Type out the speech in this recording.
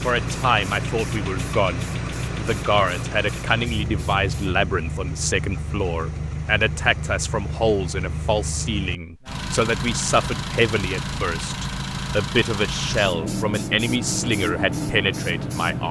For a time, I thought we were gone. The guards had a cunningly devised labyrinth on the second floor and attacked us from holes in a false ceiling, so that we suffered heavily at first. A bit of a shell from an enemy slinger had penetrated my arm.